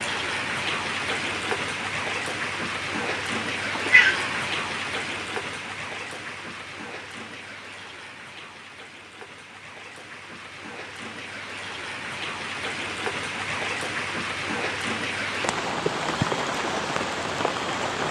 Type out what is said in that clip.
(no speech)